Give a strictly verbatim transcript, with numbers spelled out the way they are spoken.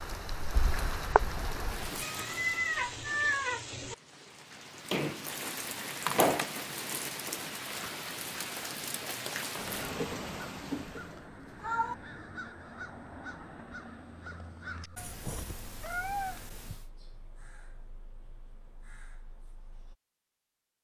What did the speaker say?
(no speech)